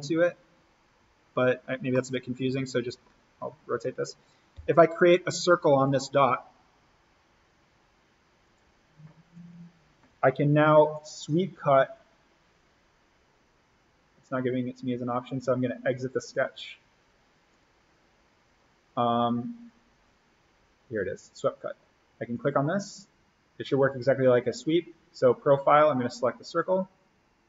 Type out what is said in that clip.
to it, but maybe that's a bit confusing, so just I'll rotate this. If I create a circle on this dot, I can now sweep cut. It's not giving it to me as an option, so I'm going to exit the sketch. Here it is, swept cut. I can click on this. It should work exactly like a sweep. So profile, I'm going to select the circle.